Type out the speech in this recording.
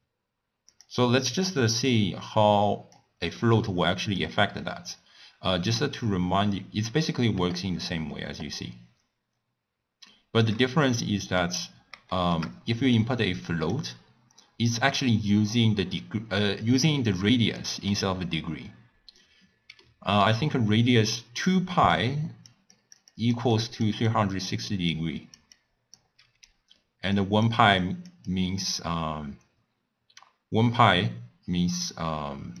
So let's just see how a float will actually affect that. Just to remind you, it basically works in the same way as you see. But the difference is that if you input a float, it's actually using the radius instead of the degree. I think a radius 2 pi equals to 360 degrees, and 1 pi means